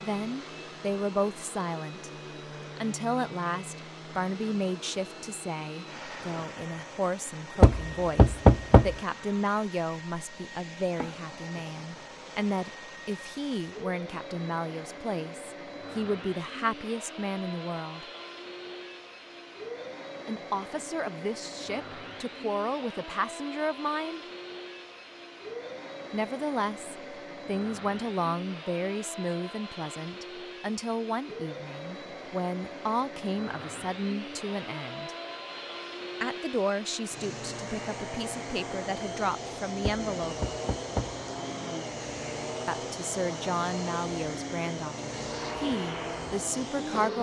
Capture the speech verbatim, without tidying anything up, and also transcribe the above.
Then they were both silent, until at last Barnaby made shift to say, though in a hoarse and croaking voice, that Captain Malyoe must be a very happy man, and that if he were in Captain Malyoe's place, he would be the happiest man in the world. An officer of this ship to quarrel with a passenger of mine? Nevertheless, things went along very smooth and pleasant until one evening when all came of a sudden to an end. At the door, she stooped to pick up a piece of paper that had dropped from the envelope. Up to Sir John Malyoe's granddaughter. He, the supercargo